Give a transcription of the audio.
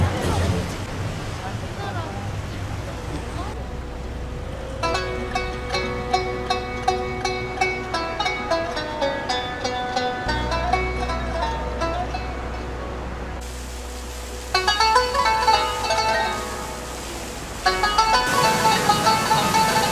(no speech)